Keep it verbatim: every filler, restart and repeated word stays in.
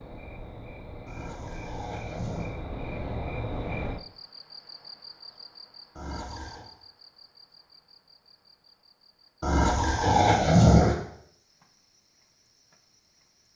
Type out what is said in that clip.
(no speech)